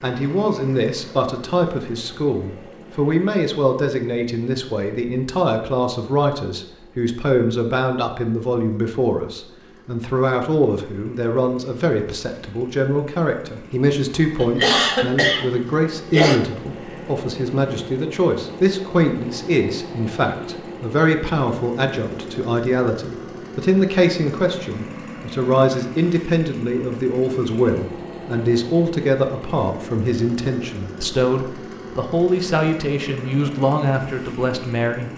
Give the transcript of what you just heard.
And he was in this but a type of his school, for we may as well designate in this way the entire class of writers whose poems are bound up in the volume before us, and throughout all of whom there runs a very perceptible general character. He measures 2 points, and with a grace inimitable offers his Majesty the choice. This quaintness is, in fact, a very powerful adjunct to ideality, but in the case in question it arises independently of the author's will, and is altogether apart from his intention. Bestowed, the holy salutation used long after to Blessed Mary,